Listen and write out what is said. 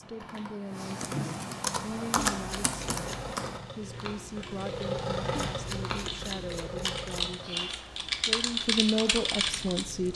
State Company announced moving the United States. His greasy, broad-brimmed hat cast in the deep shadow over his round face, waiting for the noble excellency